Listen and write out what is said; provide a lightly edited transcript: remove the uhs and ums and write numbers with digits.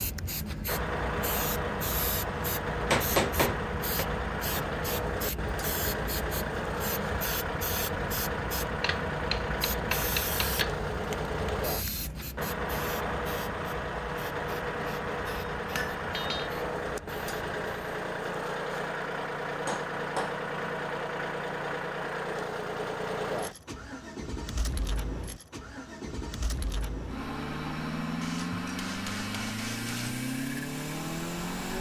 (no speech)